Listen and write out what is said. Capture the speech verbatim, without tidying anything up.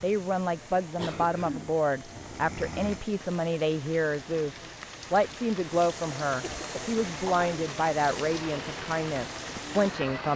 They run like bugs on the bottom of a board after any piece of money they hear is loose. Light seemed to glow from her. He was blinded by that radiance of kindness, flinching from